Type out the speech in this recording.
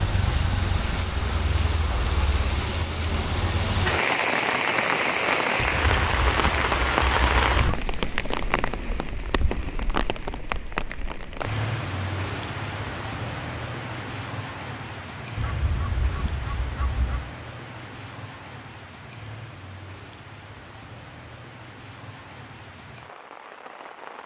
(no speech)